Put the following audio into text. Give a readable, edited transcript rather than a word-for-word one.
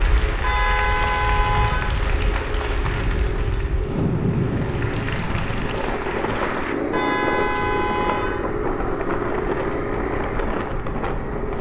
(no speech)